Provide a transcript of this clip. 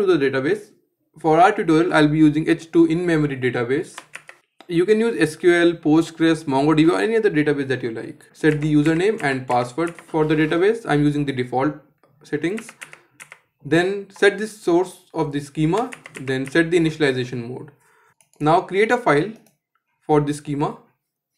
To the database. For our tutorial, I'll be using H2 in-memory database. You can use SQL, Postgres, MongoDB or any other database that you like. Set the username and password for the database. I'm using the default settings. Then set the source of the schema. Then set the initialization mode. Now create a file for the schema.